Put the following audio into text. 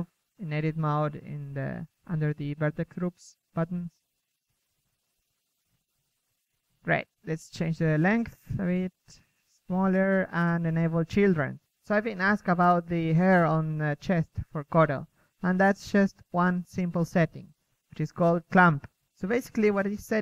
in edit mode under the vertex groups buttons. Great. Let's change the length a bit smaller and enable children. So I've been asked about the hair on the chest for Corel, and that's just one simple setting, which is called clamp. So basically what it said